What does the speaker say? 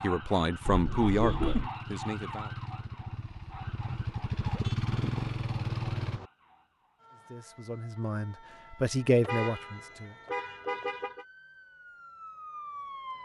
he replied, from Puyarca, his native valley. This was on his mind, but he gave no utterance to it.